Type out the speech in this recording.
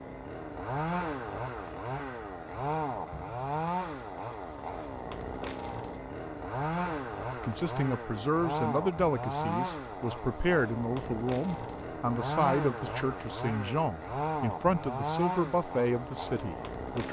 consisting of preserves and other delicacies, was prepared in the little room on the side of the Church of Saint Jean, in front of the silver buffet of the city, which